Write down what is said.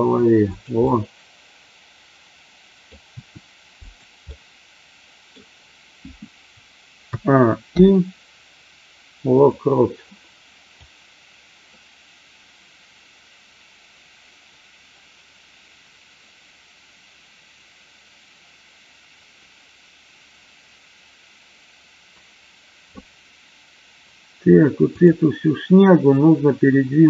Vamos aí, boa. И локрот. Так, вот эту всю снегу нужно передвинуть.